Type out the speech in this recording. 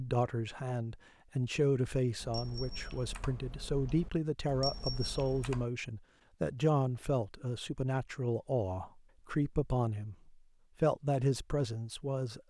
daughter's hand and showed a face on which was printed so deeply the terror of the soul's emotion that John felt a supernatural awe creep upon him, felt that his presence was